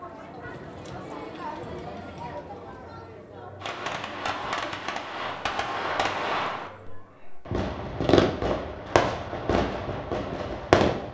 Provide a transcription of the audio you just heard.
(no speech)